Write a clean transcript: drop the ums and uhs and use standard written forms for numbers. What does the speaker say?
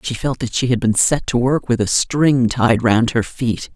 She felt that she had been set to work with a string tied round her feet.